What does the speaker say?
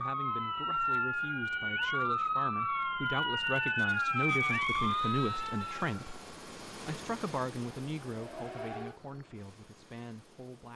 having been gruffly refused by a churlish farmer, who doubtless recognized no difference between a canoeist and a tramp. I struck a bargain with a Negro cultivating a cornfield with its span full black.